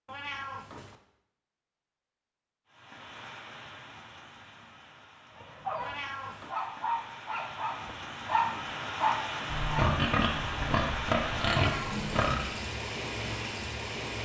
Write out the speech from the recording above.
(no speech)